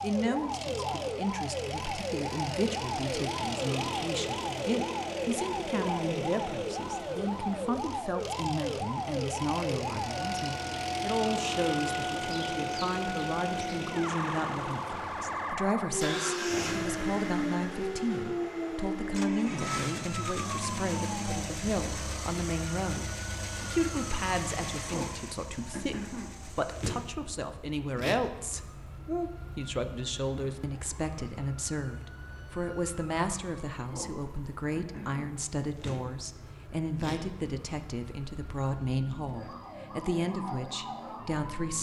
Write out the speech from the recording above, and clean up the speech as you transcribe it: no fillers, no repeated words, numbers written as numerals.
In no particular interest in a particular individual be taken as an indication of guilt. He simply carried into their process, then confronted Phelps and Megan and the scenario arguments, and it all shows the futility of trying to arrive at a conclusion without looking at facts. The driver says he was called about 9:15, told to come immediately and to wait for Sprague at the foot of the hill on the main road. Cuticle pads at your fingertips are too thick, but touch yourself anywhere else. He shrugged his shoulders. Unexpected and observed, for it was the master of the house who opened the great iron-studded doors and invited the detective into the broad main hall, at the end of which, down 3